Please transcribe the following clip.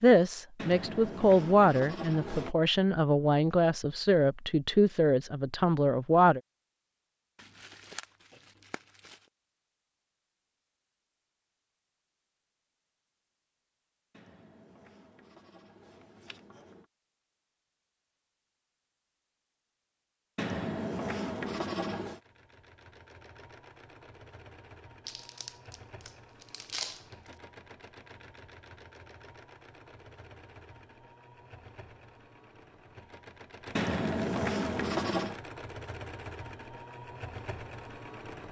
This, mixed with cold water in the proportion of a wineglass of syrup to 2/3 of a tumbler of water,